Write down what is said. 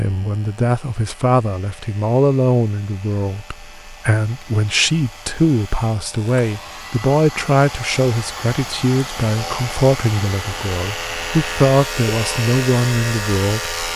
when the death of his father left him all alone in the world. And when she too passed away, the boy tried to show his gratitude by comforting the little girl, who thought there was no one in the world